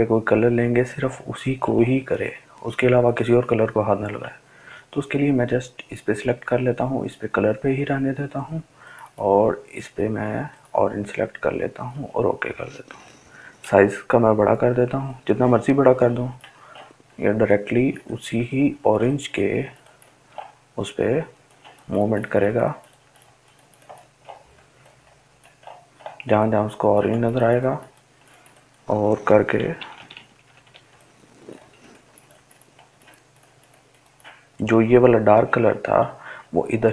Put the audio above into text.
कोई कलर लेंगे सिर्फ उसी को ही करे, उसके अलावा किसी और कलर को हाथ न लगाए। तो उसके लिए मैं जस्ट इस पर सिलेक्ट कर लेता हूँ, इस पर कलर पे ही रहने देता हूँ और इस पर मैं ऑरेंज सेलेक्ट कर लेता हूँ और ओके कर देता हूँ। साइज़ का मैं बड़ा कर देता हूँ, जितना मर्ज़ी बड़ा कर दूँ, ये डायरेक्टली उसी ही ऑरेंज के उस पर मूवमेंट करेगा। जहाँ जहाँ उसको ऑरेंज नज़र आएगा और करके जो ये वाला डार्क कलर था वो इधर